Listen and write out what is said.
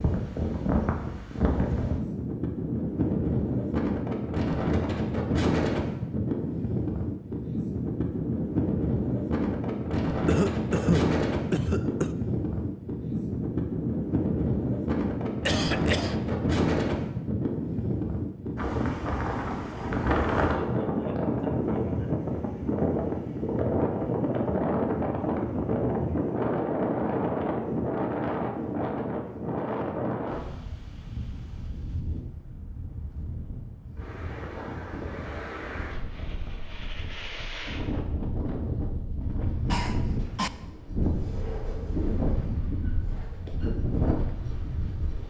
(no speech)